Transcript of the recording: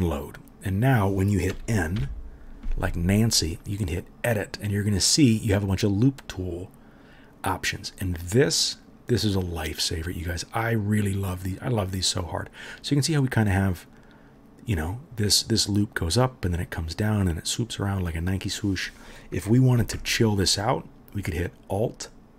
load. And now when you hit N, like Nancy, you can hit edit and you're going to see you have a bunch of loop tool options. And this is a lifesaver, you guys. I really love these. I love these so hard. So you can see how we kind of have, you know, this loop goes up and then it comes down and it swoops around like a Nike swoosh. If we wanted to chill this out, we could hit Alt